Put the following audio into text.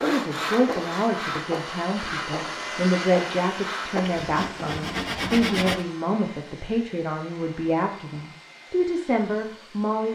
It was a joyful hour to the good townspeople when the red jackets turned their backs on them, thinking every moment that the Patriot army would be after them. Through December, Molly